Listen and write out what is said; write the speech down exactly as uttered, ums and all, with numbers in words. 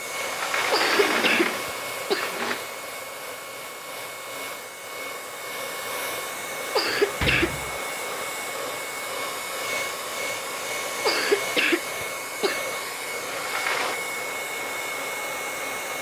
(no speech)